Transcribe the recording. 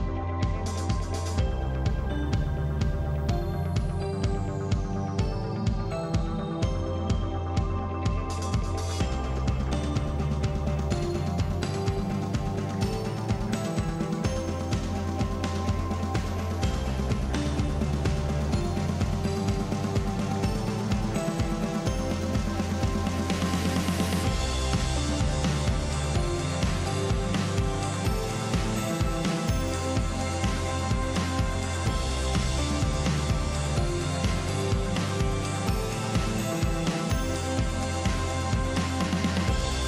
(no speech)